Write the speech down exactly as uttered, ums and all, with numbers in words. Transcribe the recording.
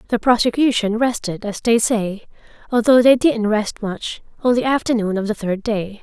The prosecution rested, as they say, although they didn't rest much, on the afternoon of the third day.